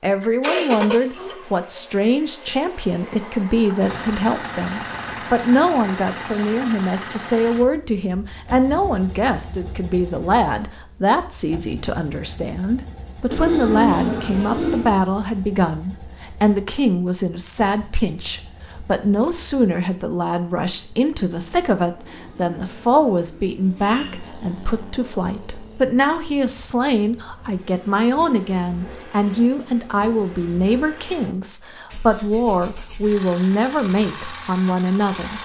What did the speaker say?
Everyone wondered what strange champion it could be that could help them, but no one got so near him as to say a word to him, and no one guessed it could be the lad. That's easy to understand. But when the lad came up, the battle had begun, and the king was in a sad pinch. But no sooner had the lad rushed into the thick of it than the foe was beaten back and put to flight. But now he is slain, I get my own again, and you and I will be neighbor kings, but war we will never make on one another.